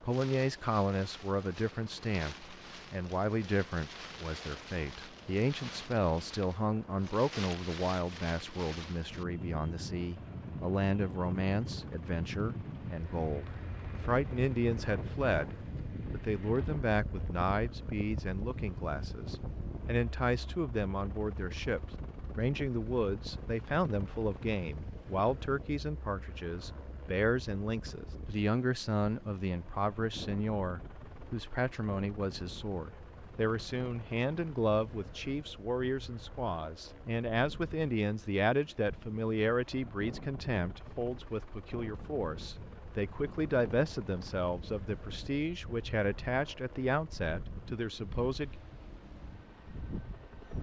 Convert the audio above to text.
Coligny's colonists were of a different stamp, and widely different was their fate. The ancient spell still hung unbroken over the wild, vast world of mystery beyond the sea, a land of romance, adventure, and gold. The frightened Indians had fled, but they lured them back with knives, beads, and looking glasses, and enticed 2 of them on board their ships. Ranging the woods, they found them full of game, wild turkeys and partridges, bears and lynxes. The younger son of the impoverished seigneur, whose patrimony was his sword. They were soon hand in glove with chiefs, warriors, and squaws, and as with Indians, the adage that familiarity breeds contempt holds with peculiar force. They quickly divested themselves of the prestige which had attached at the outset to their supposed